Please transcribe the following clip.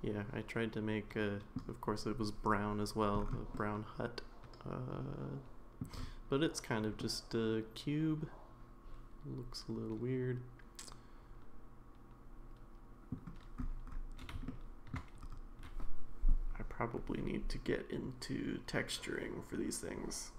Yeah, I tried to make, of course it was brown as well, a brown hut, but it's kind of just a cube. Looks a little weird. I probably need to get into texturing for these things.